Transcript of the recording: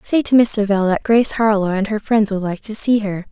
Say to Miss Savell that Grace Harlow and her friends would like to see her.